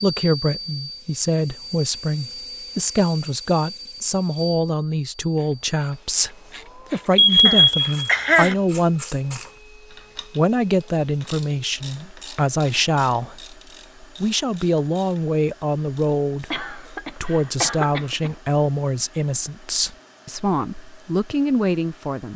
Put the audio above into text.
"Look here, Britton," he said, whispering. "The scoundrel's got some hold on these two old chaps. They're frightened to death of him. I know one thing. When I get that information, as I shall, we shall be a long way on the road towards establishing Elmore's innocence." Swan, looking and waiting for them,